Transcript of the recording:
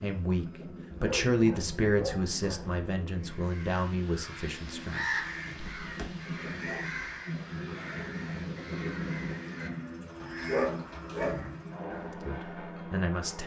I am weak, but surely the spirits who assist my vengeance will endow me with sufficient strength. Good. And I must